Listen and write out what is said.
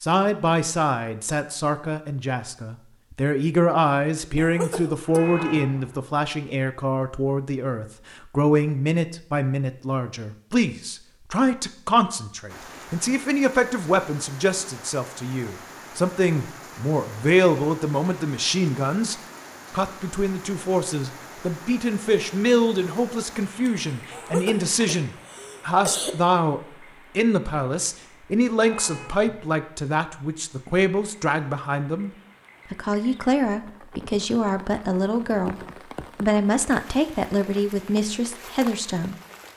Side by side sat Sarka and Jaska, their eager eyes peering through the forward end of the flashing air car toward the earth, growing minute by minute larger. Please, try to concentrate and see if any effective weapon suggests itself to you. Something more available at the moment than machine guns. Caught between the two forces, the beaten fish milled in hopeless confusion and indecision. Hast thou, in the palace, any lengths of pipe like to that which the Quabos drag behind them? I call you Clara, because you are but a little girl, but I must not take that liberty with Mistress Heatherstone.